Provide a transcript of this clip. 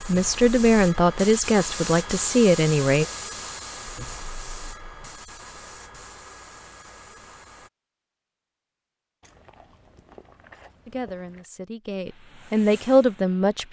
Mr. de Baron thought that his guest would like to see at any rate. Together in the city gate, and they killed of them much